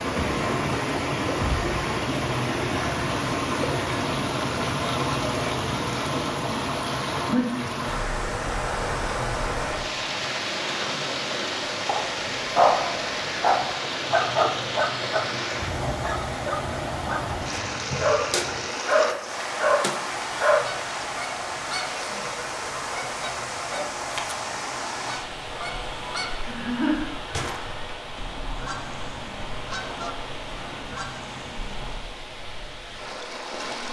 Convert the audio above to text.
(no speech)